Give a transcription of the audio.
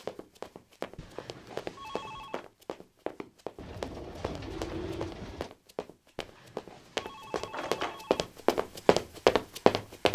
(no speech)